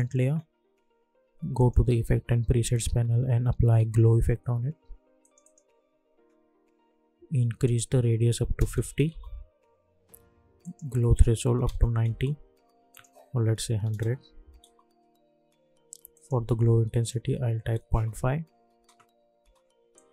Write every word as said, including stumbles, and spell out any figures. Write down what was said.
layer, go to the effect and presets panel and apply glow effect on it. Increase the radius up to fifty, glow threshold up to ninety, or let's say one hundred. For the glow intensity, I'll type zero point five.